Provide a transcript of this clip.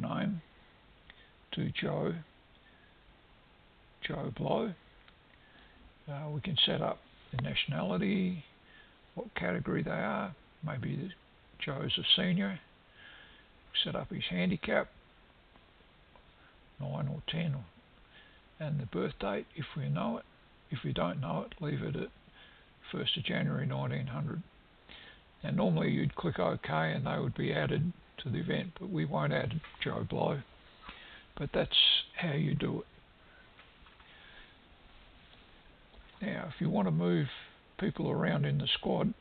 name to Joe Blow. We can set up the nationality, what category they are. Maybe Joe's a senior. Set up his handicap, 9 or 10, and the birth date if we know it. If we don't know it, leave it at 1st of January 1900. Now normally you'd click OK and they would be added to the event, but we won't add Joe Blow. But that's how you do it. Now if you want to move people around in the squad,